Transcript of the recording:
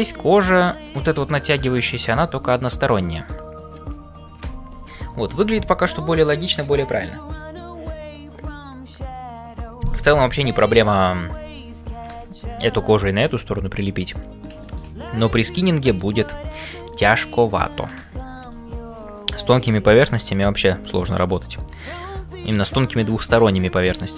Здесь кожа, вот эта вот натягивающаяся, она только односторонняя. Вот, выглядит пока что более логично, более правильно. В целом вообще не проблема эту кожу и на эту сторону прилепить. Но при скиннинге будет тяжковато. С тонкими поверхностями вообще сложно работать. Именно с тонкими двухсторонними поверхностями.